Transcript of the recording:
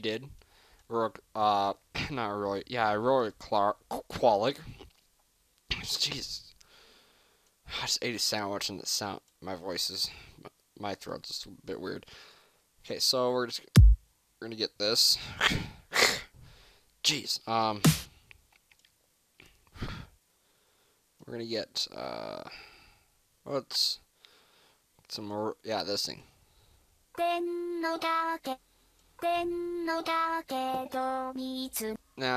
did. Not heroic. Yeah, heroic Qualic. Jeez. I just ate a sandwich and my throat's just a bit weird. Okay, so we're gonna get this. Jeez. We're gonna get what's some more? Yeah, this thing. Nah.